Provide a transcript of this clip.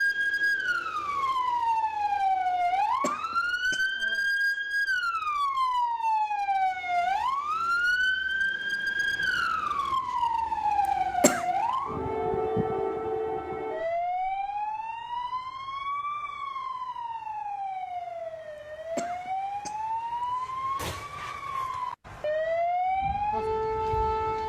(no speech)